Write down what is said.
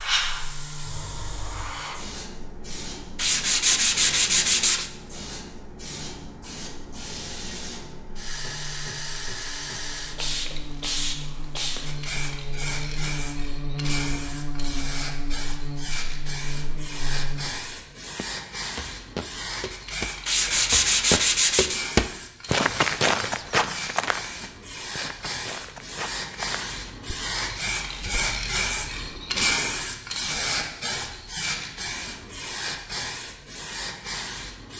(no speech)